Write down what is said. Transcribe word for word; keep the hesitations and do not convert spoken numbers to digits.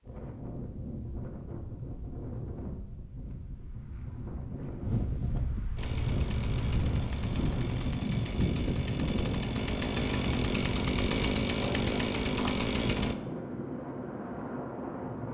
(no speech)